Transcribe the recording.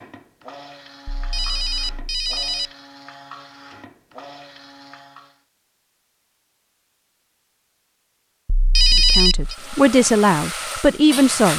Counted were disallowed, but even so,